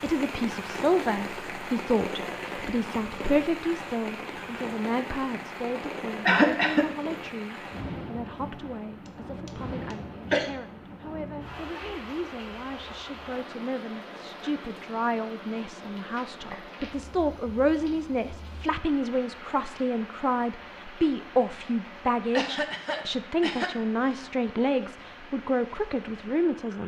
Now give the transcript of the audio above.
It is a piece of silver, he thought, but he sat perfectly still until the magpie had spread the coin in the hollow tree and had hopped away as if upon an unfinished errand. However, there was no reason why she should go to live in a stupid dry old nest on the housetop. But the stork arose in his nest, flapping his wings crossly, and cried, "Be off, you baggage! I should think that your nice straight legs would grow crooked with rheumatism."